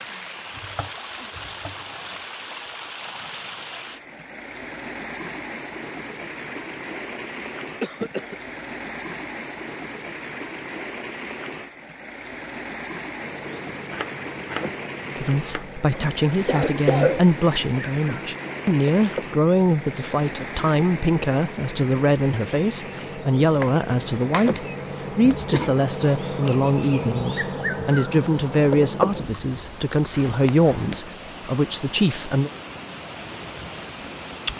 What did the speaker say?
By touching his hat again and blushing very much. Near, growing with the flight of time pinker as to the red in her face, and yellower as to the white, reads to Celesta in the long evenings, and is driven to various artifices to conceal her yawns, of which the chief and